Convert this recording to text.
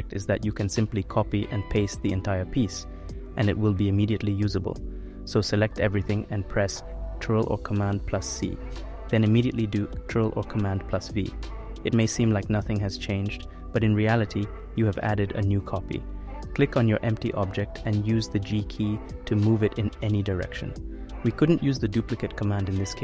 is that you can simply copy and paste the entire piece, and it will be immediately usable. So select everything and press Ctrl or Command plus C. Then immediately do Ctrl or Command plus V. It may seem like nothing has changed, but in reality, you have added a new copy. Click on your empty object and use the G key to move it in any direction. We couldn't use the duplicate command in this case,